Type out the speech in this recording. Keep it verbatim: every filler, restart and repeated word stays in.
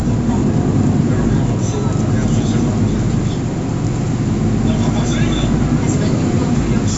(no speech)